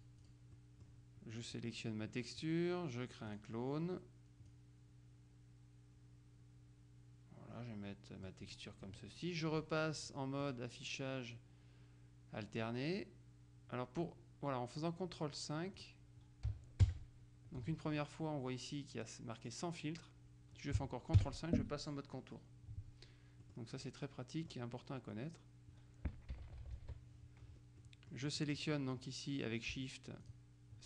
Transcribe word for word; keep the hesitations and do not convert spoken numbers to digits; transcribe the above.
Je sélectionne ma texture, je crée un clone. Voilà, je vais mettre ma texture comme ceci. Je repasse en mode affichage alterné. Alors pour voilà, en faisant contrôle cinq, donc une première fois, on voit ici qu'il y a marqué sans filtre. Si je fais encore contrôle cinq, je passe en mode contour. Donc ça c'est très pratique et important à connaître. Je sélectionne donc ici avec Shift